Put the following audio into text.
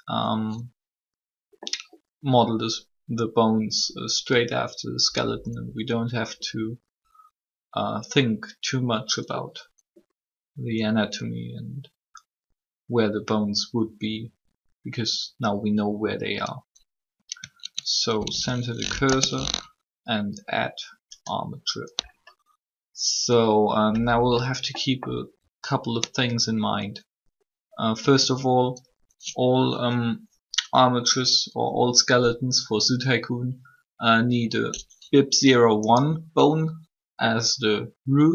model the bones straight after the skeleton, and we don't have to think too much about the anatomy and where the bones would be, because now we know where they are. So center the cursor and add armature. So now we'll have to keep a couple of things in mind. First of all armatures or all skeletons for Zoo Tycoon need a BIP01 bone as the root.